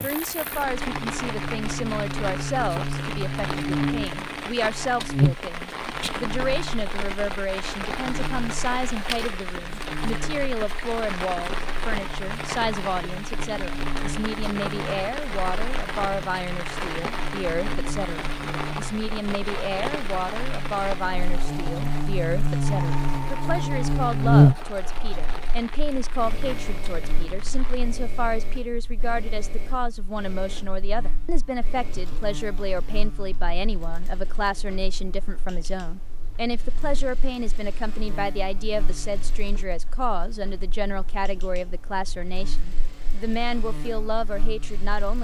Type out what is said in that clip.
For insofar as we conceive a thing similar to ourselves to be affected with pain, we ourselves feel pain. The duration of the reverberation depends upon the size and height of the room, material of floor and walls, furniture, size of audience, etc. This medium may be air, water, a bar of iron or steel, the earth, etc. This medium may be air, water, a bar of iron or steel, the earth, etc. For pleasure is called love towards Peter, and pain is called hatred towards Peter, simply insofar as Peter is regarded as the cause of one emotion or the other. One has been affected, pleasurably or painfully, by anyone, of a class or nation different from his own. And if the pleasure or pain has been accompanied by the idea of the said stranger as cause, under the general category of the class or nation, the man will feel love or hatred not only